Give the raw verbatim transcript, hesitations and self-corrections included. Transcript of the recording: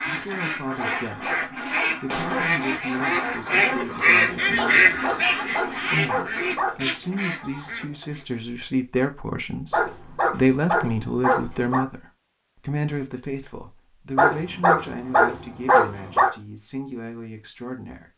Before our father's death, the company with Nurse was as soon as these two sisters received their portions, they left me to live with their mother. Commander of the Faithful, the relation which I am about to give your Majesty is singularly extraordinary.